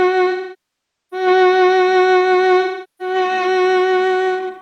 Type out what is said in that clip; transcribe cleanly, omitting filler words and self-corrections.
(no speech)